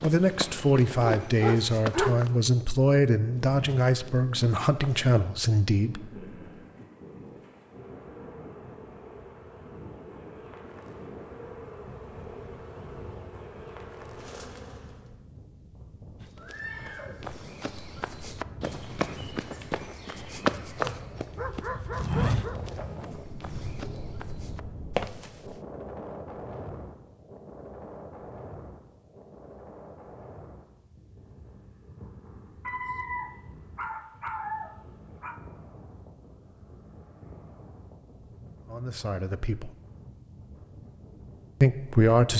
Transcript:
For the next 45 days our time was employed in dodging icebergs and hunting channels in deep. On the side of the people. I think we are to